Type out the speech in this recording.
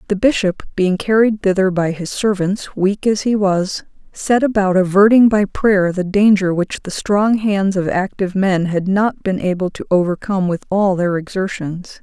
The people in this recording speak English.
The bishop, being carried thither by his servants, weak as he was, set about averting by prayer the danger which the strong hands of active men had not been able to overcome with all their exertions.